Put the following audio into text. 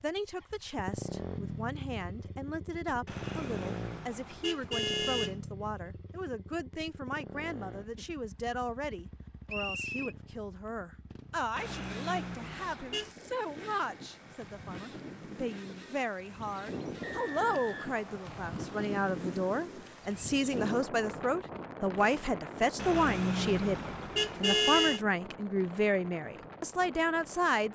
Then he took the chest with one hand and lifted it up a little as if he were going to throw it into the water. It was a good thing for my grandmother that she was dead already, or else he would have killed her. I should like to have him so much, said the farmer, begging very hard. Hello, cried Little Klaus, running out of the door and seizing the host by the throat. The wife had to fetch the wine which she had hidden, and the farmer drank and grew very merry. "Just lie down outside,"